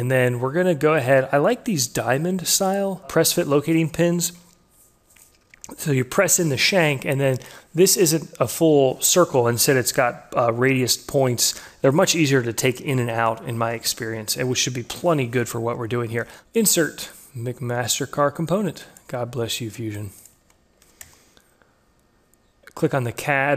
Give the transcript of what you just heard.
And then we're going to go ahead. I like these diamond style press fit locating pins. So you press in the shank, and then this isn't a full circle. Instead, it's got radius points. They're much easier to take in and out, in my experience, and which should be plenty good for what we're doing here. Insert McMaster-Carr component. God bless you, Fusion. Click on the CAD